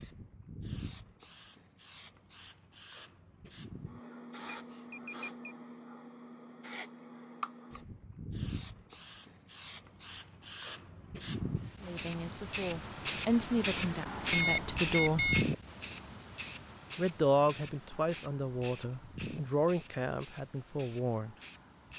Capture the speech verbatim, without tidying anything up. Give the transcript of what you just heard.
Leaving as before, Anthony conducts them back to the door. Red Dog had been twice underwater, and Roaring Camp had been forewarned.